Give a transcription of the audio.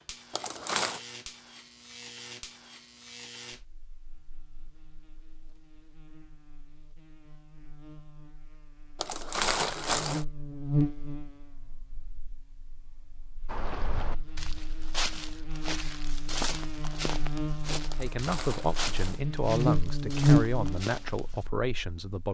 Take enough of oxygen into our lungs to carry on the natural operations of the body.